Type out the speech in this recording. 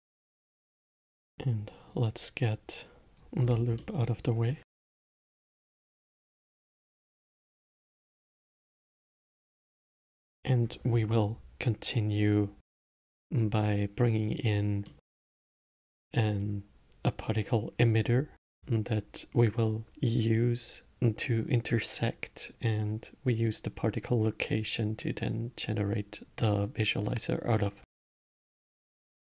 And let's get the loop out of the way. And we will continue by bringing in a particle emitter that we will use to intersect, and we use the particle location to then generate the visualizer out of.